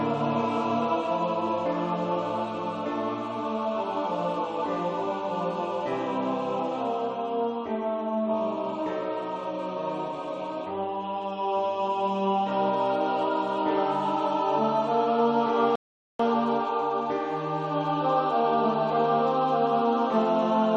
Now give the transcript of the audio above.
(no speech)